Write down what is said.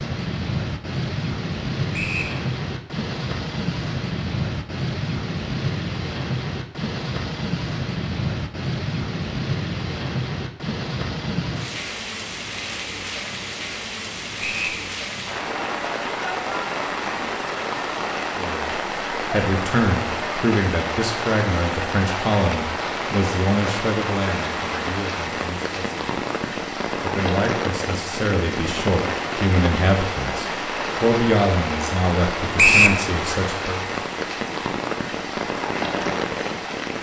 had returned, proving that this fragment of the French colony was the only shred of land to cover either continent's vicinity. But their life must necessarily be short, human inhabitants. Corby Island is now left with the tenancy of such persons.